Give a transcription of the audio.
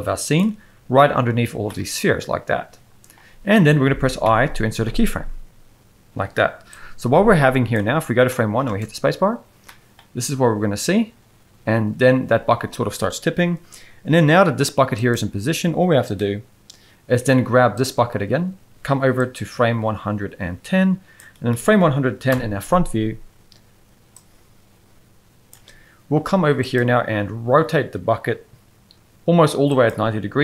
of our scene right underneath all of these spheres like that. And then we're going to press I to insert a keyframe like that. So what we're having here now, if we go to frame 1 and we hit the spacebar, this is what we're going to see. And then that bucket sort of starts tipping. And then now that this bucket here is in position, all we have to do is then grab this bucket again, come over to frame 110, and then frame 110 in our front view, we'll come over here now and rotate the bucket almost all the way at 90 degrees.